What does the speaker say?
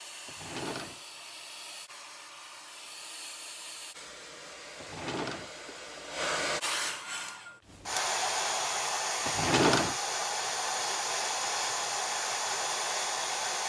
(no speech)